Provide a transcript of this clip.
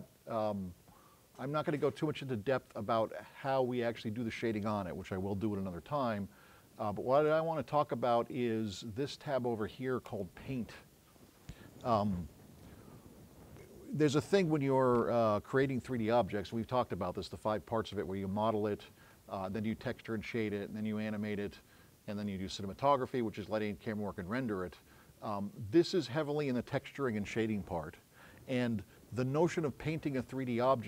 I'm not going to go too much into depth about how we actually do the shading on it, which I will do at another time. But what I want to talk about is this tab over here called Paint. There's a thing when you're creating 3D objects, we've talked about this, the 5 parts of it, where you model it, then you texture and shade it, and then you animate it, and then you do cinematography, which is letting the camera work and render it. This is heavily in the texturing and shading part. And the notion of painting a 3D object